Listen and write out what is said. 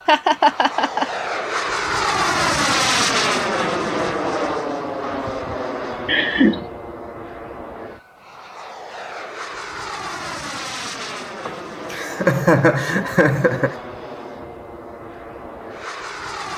(no speech)